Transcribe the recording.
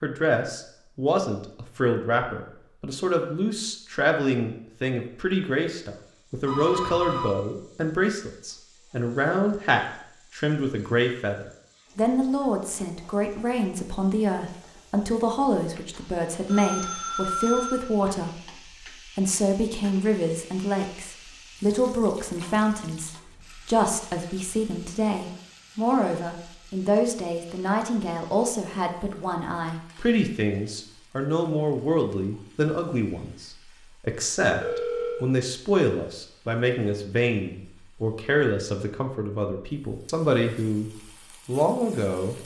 Her dress wasn't a frilled wrapper, but a sort of loose traveling thing of pretty gray stuff, with a rose-colored bow and bracelets, and a round hat trimmed with a gray feather. Then the Lord sent great rains upon the earth, until the hollows which the birds had made were filled with water, and so became rivers and lakes, little brooks and fountains, just as we see them today. Moreover, in those days the nightingale also had but one eye. Pretty things are no more worldly than ugly ones, except when they spoil us by making us vain or careless of the comfort of other people. Somebody who long ago